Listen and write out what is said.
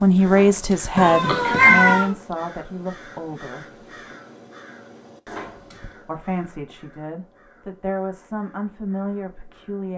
When he raised his head, Marion saw that he looked older, or fancied she did, that there was some unfamiliar peculiarity